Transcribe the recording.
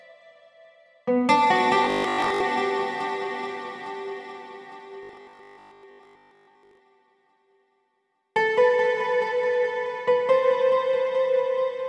(no speech)